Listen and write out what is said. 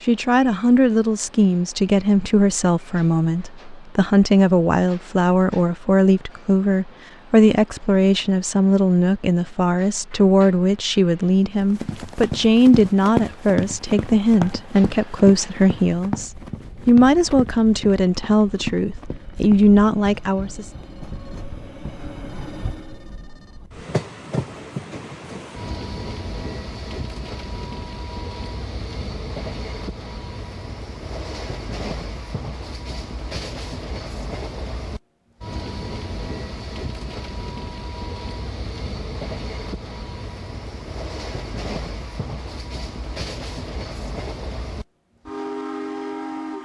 She tried 100 little schemes to get him to herself for a moment. The hunting of a wild flower or a four-leaved clover, or the exploration of some little nook in the forest toward which she would lead him. But Jane did not at first take the hint and kept close at her heels. You might as well come to it and tell the truth, that you do not like our society.